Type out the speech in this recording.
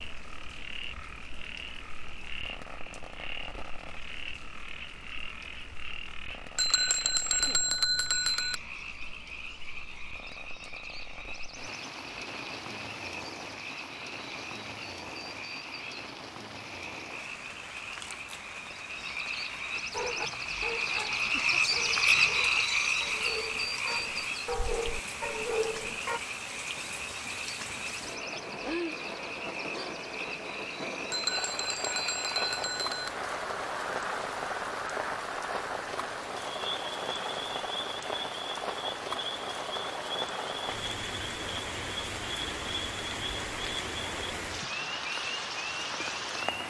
(no speech)